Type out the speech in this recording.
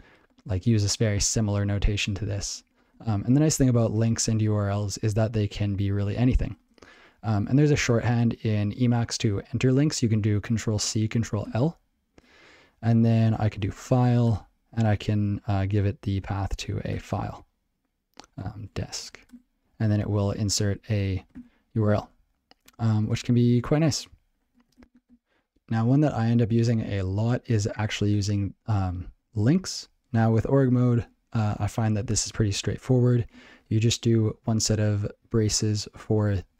like use this very similar notation to this. And the nice thing about links and URLs is that they can be really anything. And there's a shorthand in Emacs to enter links. You can do Control-C, Control-L. And then I could do file, and I can give it the path to a file, desk. And then it will insert a URL, which can be quite nice. Now, one that I end up using a lot is actually using links. Now with org mode, I find that this is pretty straightforward. You just do one set of braces for